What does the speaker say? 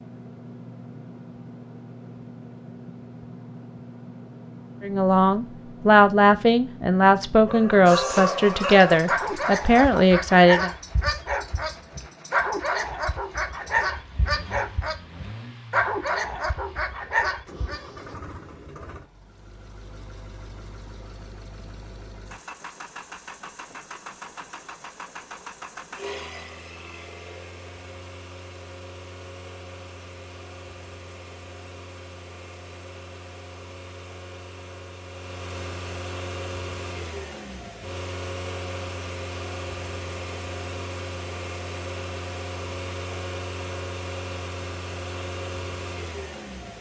Along, loud laughing and loud-spoken girls clustered together, apparently excited.